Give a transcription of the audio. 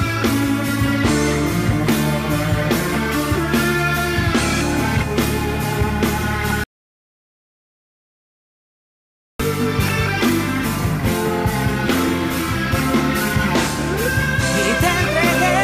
(no speech)